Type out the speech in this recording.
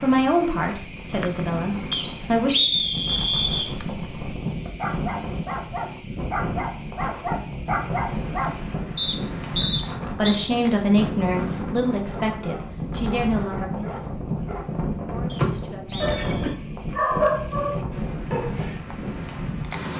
"For my own part," said Isabella, "I wish—" But ashamed of an ignorance little expected, she dared no longer protest the point, or wish to offend.